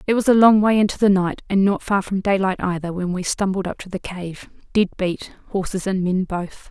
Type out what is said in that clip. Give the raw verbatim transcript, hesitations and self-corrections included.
It was a long way into the night, and not far from daylight either, when we stumbled up to the cave. Dead beat, horses and men both.